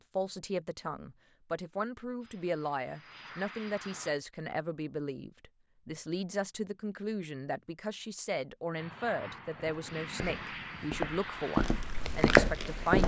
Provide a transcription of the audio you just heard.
falsity of the tongue, but if one prove to be a liar, nothing that he says can ever be believed. This leads us to the conclusion that because she said or inferred that there was no snake, we should look for one, and expect to find